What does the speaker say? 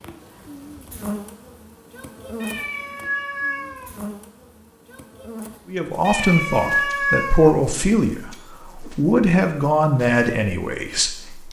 We have often thought that poor Ophelia would have gone mad anyways,